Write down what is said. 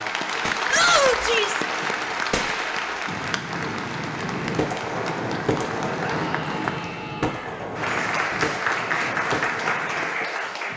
Oh, jeez.